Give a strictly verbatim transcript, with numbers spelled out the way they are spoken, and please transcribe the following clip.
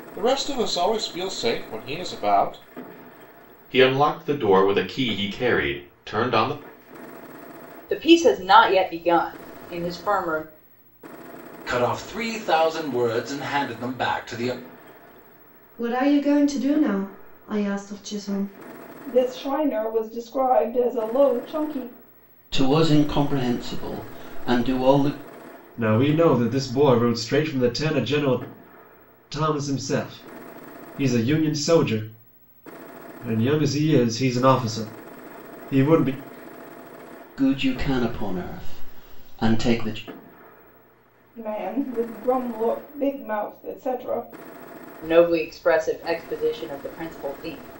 The rest of us always feel safe when he is about. He unlocked the door with a key he carried, turned on the... The piece has not yet begun. In his firm room... Cut off three thousand words and handed them back to the... What are you going to do now? I asked of Chisholm. This Shriner was described as a low, chunky... To us incomprehensible, and do all the... Now we know that this boy wrote straight from Lieutenant General Thomas himself. He's a Union soldier. And young as he is, he's an officer. He wouldn't be... Good you can upon earth, and take the... Man with grum look, big mouth, et cetera. Nobly expressive exposition of the principal theme.